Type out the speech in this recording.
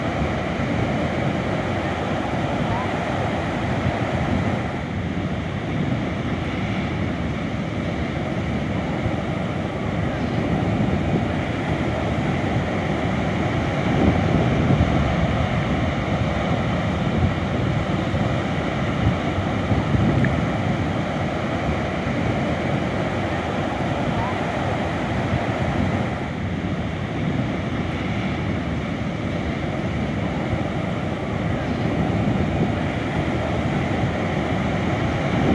(no speech)